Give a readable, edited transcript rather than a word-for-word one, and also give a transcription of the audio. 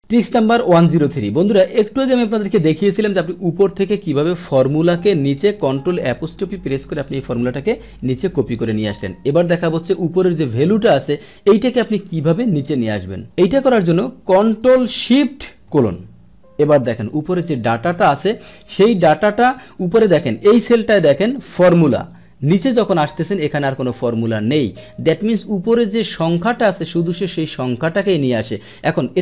Tricks number 103 বন্ধুরা একটু আগে আমি আপনাদেরকে দেখিয়েছিলাম যে আপনি উপর থেকে কিভাবে ফর্মুলাকে নিচে কন্ট্রোল অ্যাপোস্ট্রফি প্রেস করে আপনি এই ফর্মুলাটাকে নিচে কপি করে নিয়ে আসলেন। এবার দেখা হচ্ছে উপরের যে ভ্যালুটা আছে এইটাকে আপনি কিভাবে নিচে নিয়ে আসবেন। এইটা করার জন্য কন্ট্রোল শিফট কোলন, এবার দেখেন উপরে যে ডাটাটা আছে সেই ডাটাটা উপরে দেখেন এই সেলটায় দেখেন ফর্মুলা, নিচে যখন আসতেছেন এখানে আর কোনো ফর্মুলা নেই। দ্যাট মিনস উপরে যে সংখ্যাটা আছে শুধু সেই সংখ্যাটাকেই নিয়ে আসে। এখন